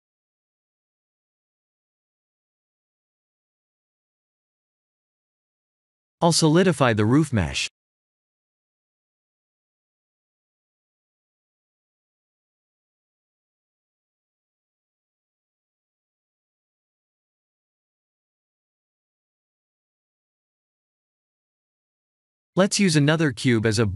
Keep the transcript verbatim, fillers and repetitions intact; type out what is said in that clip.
I'll solidify the roof mesh. Let's use another cube as a